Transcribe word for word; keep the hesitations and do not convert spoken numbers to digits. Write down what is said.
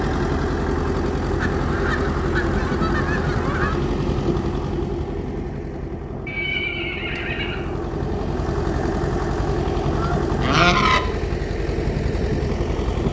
(no speech)